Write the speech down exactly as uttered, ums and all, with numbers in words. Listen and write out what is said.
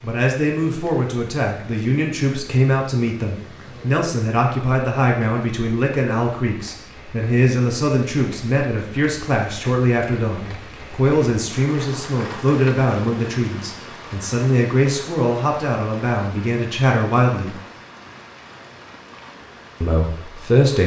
But as they moved forward to attack, the Union troops came out to meet them. Nelson had occupied the high ground between Lick and Owl Creeks, and his and the Southern troops met in a fierce clash shortly after dawn. Coils and streamers of smoke floated about among the trees, and suddenly a gray squirrel hopped out on a bough and began to chatter wildly. Thursday,